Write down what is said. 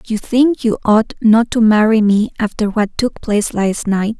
You think you ought not to marry me after what took place last night?